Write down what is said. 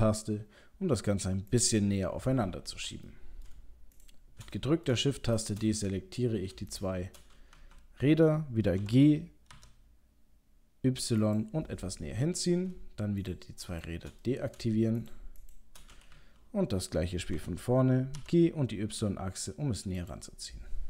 Taste, um das Ganze ein bisschen näher aufeinander zu schieben. Mit gedrückter Shift-Taste deselektiere ich die zwei Räder, wieder G, Y und etwas näher hinziehen, dann wieder die zwei Räder deaktivieren und das gleiche Spiel von vorne, G und die Y-Achse, um es näher ranzuziehen.